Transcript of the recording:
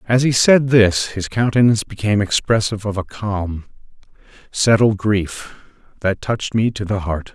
As he said this, his countenance became expressive of a calm, settled grief that touched me to the heart.